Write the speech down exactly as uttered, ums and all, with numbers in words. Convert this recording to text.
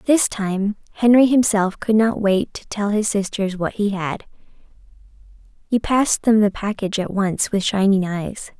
This time, Henry himself could not wait to tell his sisters what he had. He passed them the package at once with shining eyes.